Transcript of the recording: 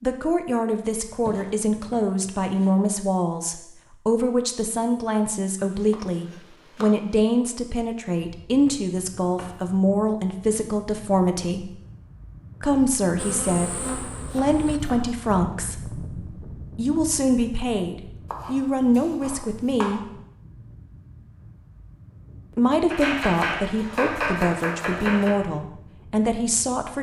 The courtyard of this quarter is enclosed by enormous walls, over which the sun glances obliquely when it deigns to penetrate into this gulf of moral and physical deformity. "Come, sir," he said, "lend me 20 francs. You will soon be paid. You run no risk with me." Might have been thought that he hoped the beverage would be mortal, and that he sought for